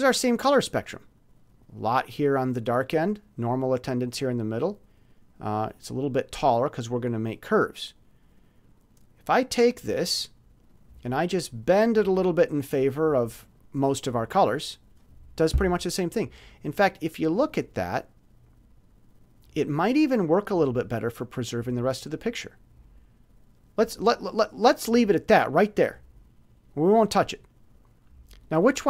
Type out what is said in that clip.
our same color spectrum. A lot here on the dark end, normal attendance here in the middle. It's a little bit taller because we're going to make curves. If I take this and I just bend it a little bit in favor of most of our colors, it does pretty much the same thing. In fact, if you look at that, it might even work a little bit better for preserving the rest of the picture. Let's leave it at that right there. We won't touch it. Now, which one